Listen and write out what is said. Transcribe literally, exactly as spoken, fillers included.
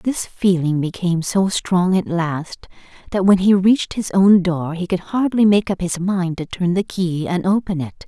This feeling became so strong at last that when he reached his own door he could hardly make up his mind to turn the key and open it.